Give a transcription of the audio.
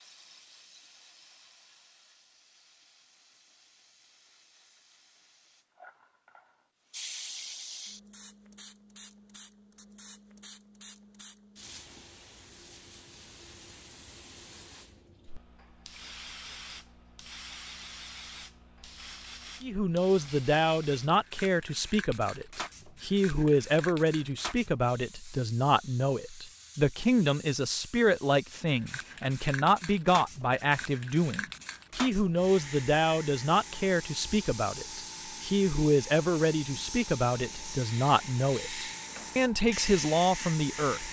He who knows the Tao does not care to speak about it. He who is ever ready to speak about it does not know it. The kingdom is a spirit-like thing, and cannot be got by active doing. He who knows the Tao does not care to speak about it. He who is ever ready to speak about it does not know it. Man takes his law from the earth,